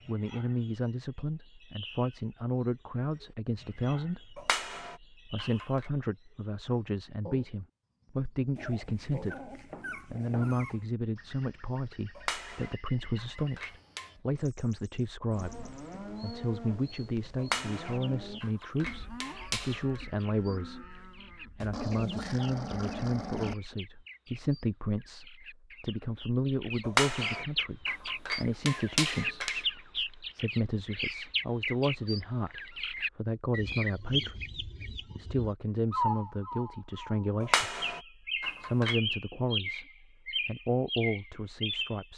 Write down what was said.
When the enemy is undisciplined and fights in unordered crowds against 1,000, I send 500 of our soldiers and beat him. Both dignitaries consented, and the nomarch exhibited so much piety that the prince was astonished. Later comes the chief scribe, and tells me which of the estates of His Holiness need troops, officials, and labourers, and I command to send them in return for all receipt. He sent thee, prince, to become familiar with the wealth of the country and its institutions, said Metezouphis. I was delighted in heart, for that god is not our patron. Still I condemned some of the guilty to strangulation, some of them to the quarries, and all to receive stripes.